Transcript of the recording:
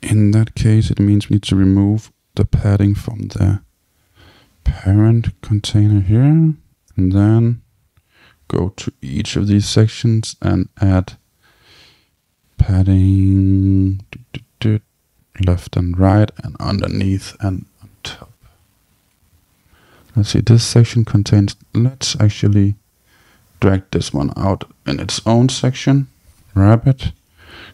In that case, it means we need to remove the padding from the parent container here, and then go to each of these sections and add padding left and right and underneath and on top. Let's see, this section contains, let's actually drag this one out in its own section, wrap it,